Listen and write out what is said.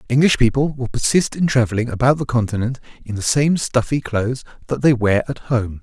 English people will persist in travelling about the continent in the same stuffy clothes that they wear at home.